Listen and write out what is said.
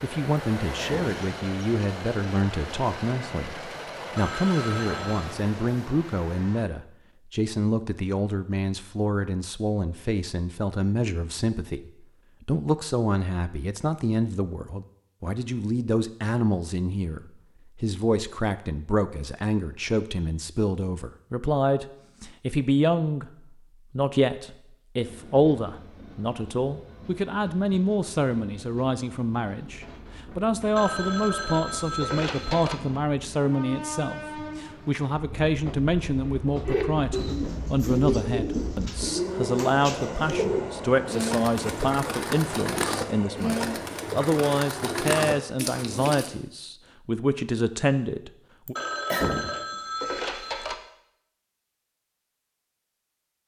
If you want them to share it with you, you had better learn to talk nicely. Now come over here at once and bring Bruco and Meta. Jason looked at the older man's florid and swollen face and felt a measure of sympathy. Don't look so unhappy. It's not the end of the world. Why did you lead those animals in here? His voice cracked and broke as anger choked him and spilled over. Replied, if he be young, not yet. If older, not at all. We could add many more ceremonies arising from marriage, but as they are for the most part such as make a part of the marriage ceremony itself, we shall have occasion to mention them with more propriety under another head. Has allowed the passions to exercise a powerful influence in this matter. Otherwise the cares and anxieties with which it is attended